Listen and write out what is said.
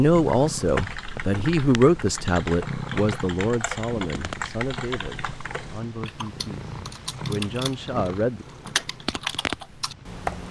Know also that he who wrote this tablet was the Lord Solomon, son of David, on both you two. When John Shah read